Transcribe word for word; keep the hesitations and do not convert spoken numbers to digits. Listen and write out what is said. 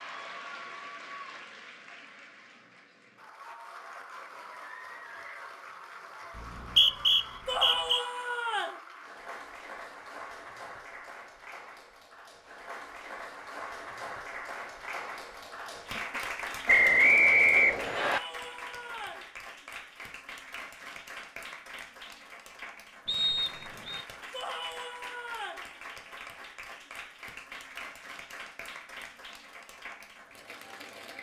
(no speech)